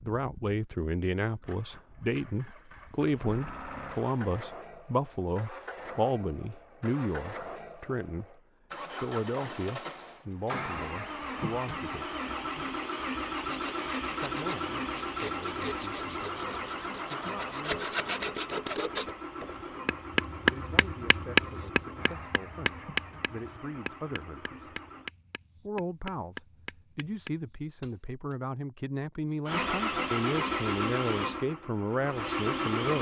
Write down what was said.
The route lay through Indianapolis, Dayton, Cleveland, Columbus, Buffalo, Albany, New York, Trenton, Philadelphia, and Baltimore to Washington. It is one of the effects of a successful hunch that it breeds other hunches. We're old pals. Did you see the piece in the paper about him kidnapping me last time? In this came a narrow escape from a rattlesnake in the road.